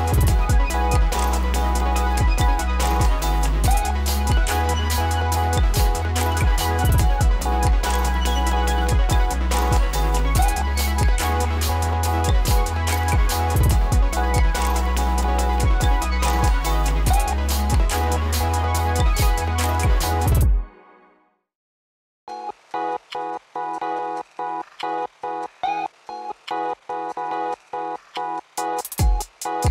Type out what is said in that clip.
(no speech)